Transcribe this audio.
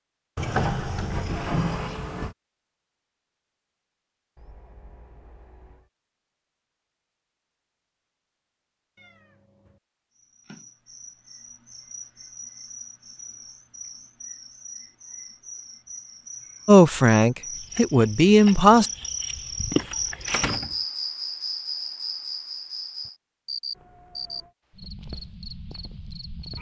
Oh, Frank, it would be impossible.